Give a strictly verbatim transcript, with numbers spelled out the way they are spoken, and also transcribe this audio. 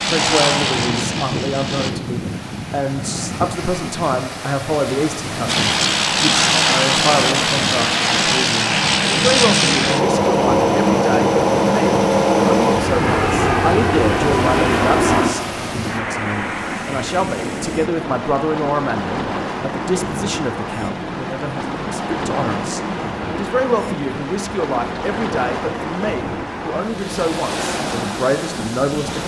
Prince Edward is utterly unknown to me, and up to the present time I have followed the Eastern customs, which are entirely in contrast to the Caribbean. Very well for me, I used to find it every day, and so I live there during my leave of absence in the next month, and I shall be, together with my brother-in-law Emmanuel, at the disposition of the Count whenever has been expected to honour us. It is very well for you who risk your life every day, but for me, who only do so once, in the bravest and noblest of